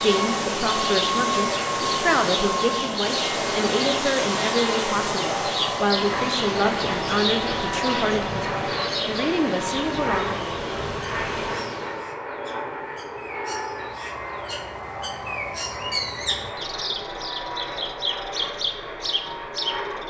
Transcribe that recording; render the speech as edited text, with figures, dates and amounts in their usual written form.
James talked to her smugness, proud of his gifted wife, and aided her in every way possible, while Lucretia loved and honored the true-hearted husband. The reading of a single barometer.